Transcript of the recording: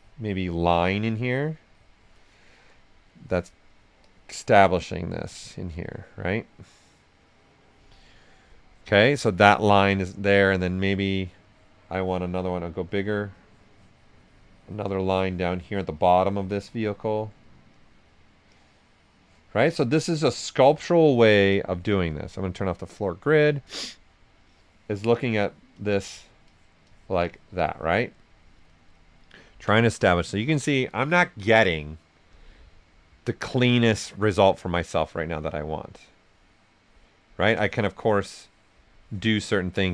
maybe line in here that's establishing this in here, right? Okay, so that line is there, and then maybe I want another one. I'll go bigger. Another line down here at the bottom of this vehicle. Right, so this is a sculptural way of doing this. I'm going to turn off the floor grid. Is looking at this like that, right? Trying to establish. So you can see I'm not getting the cleanest result for myself right now that I want. Right? I can, of course, do certain things